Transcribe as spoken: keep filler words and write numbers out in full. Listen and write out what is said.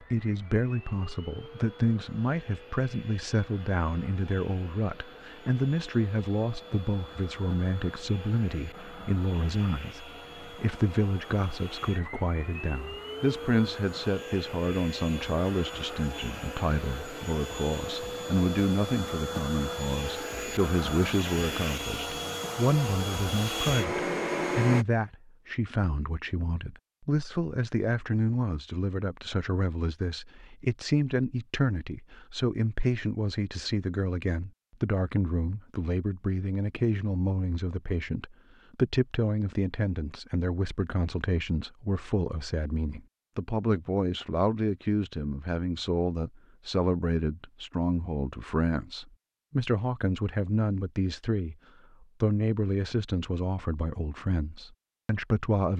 It is barely possible that things might have presently settled down into their old rut, and the mystery have lost the bulk of its romantic sublimity in Laura's eyes, if the village gossips could have quieted down. This prince had set his heart on some childish distinction, a title, or a cross, and would do nothing for the common cause till his wishes were accomplished. One bundle was not private, and in that she found what she wanted. Blissful as the afternoon was delivered up to such a revel as this, it seemed an eternity, so impatient was he to see the girl again. The darkened room, the labored breathing and occasional moanings of the patient, the tiptoeing of the attendants and their whispered consultations were full of sad meaning. The public voice loudly accused him of having sold the celebrated stronghold to France. Mister Hawkins would have none but these three, though neighborly assistance was offered by old friends. French patois of